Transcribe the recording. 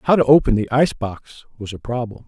How to open the icebox was a problem.